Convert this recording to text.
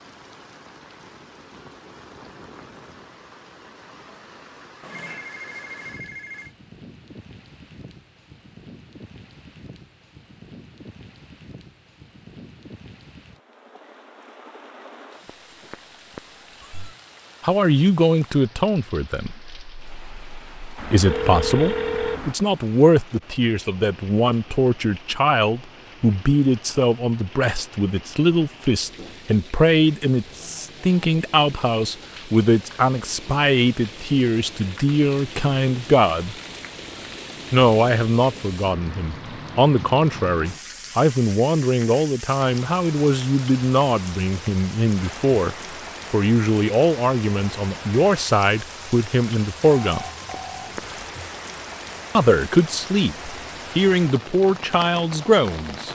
How are you going to atone for them? Is it possible? It's not worth the tears of that one tortured child who beat itself on the breast with its little fist and prayed in its stinking outhouse with its unexpiated tears to dear, kind God. No, I have not forgotten him. On the contrary, I've been wondering all the time how it was you did not bring him in before, for usually all arguments on your side put him in the foreground. Mother could sleep, hearing the poor child's groans.